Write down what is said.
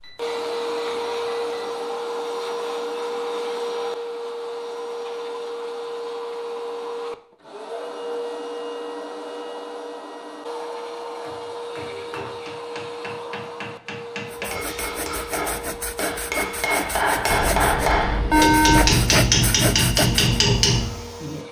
(no speech)